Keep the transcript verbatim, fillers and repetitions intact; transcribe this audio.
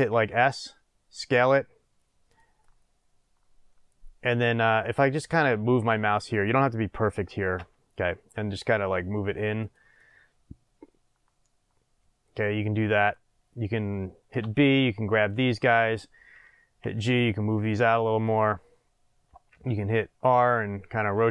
hit like S, scale it. And then uh, if I just kind of move my mouse here, you don't have to be perfect here, okay? And just kind of like move it in. Okay, you can do that. You can hit B, you can grab these guys. Hit G, you can move these out a little more. You can hit R and kind of rotate.